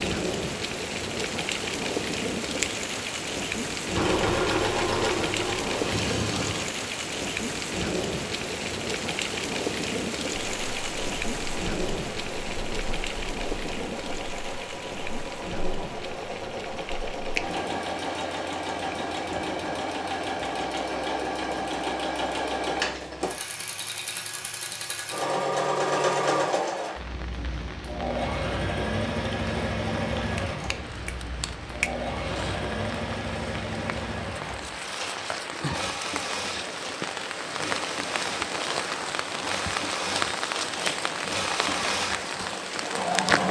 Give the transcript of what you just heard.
(no speech)